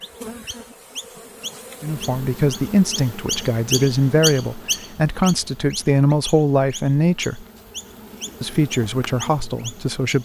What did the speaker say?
Uniform because the instinct which guides it is invariable and constitutes the animal's whole life and nature. Those features which are hostile to sociability